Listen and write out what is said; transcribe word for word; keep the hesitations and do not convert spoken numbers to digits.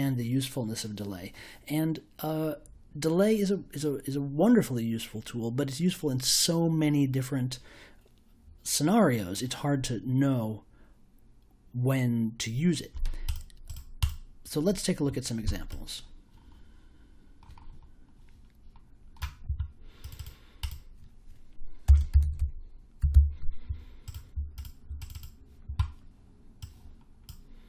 and the usefulness of delay. And uh, delay is a, is, a, is a wonderfully useful tool, but it's useful in so many different scenarios, it's hard to know when to use it. So let's take a look at some examples.